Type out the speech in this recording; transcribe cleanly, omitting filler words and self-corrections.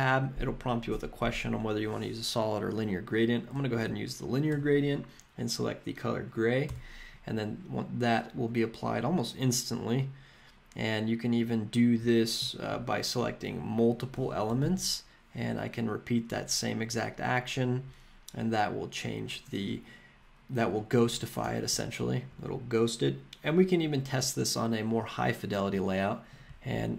tab, it'll prompt you with a question on whether you want to use a solid or linear gradient. I'm going to go ahead and use the linear gradient and select the color gray, and then that will be applied almost instantly. And you can even do this by selecting multiple elements, and I can repeat that same exact action, and that will change that will ghostify it essentially. It'll ghost it. And we can even test this on a more high fidelity layout. And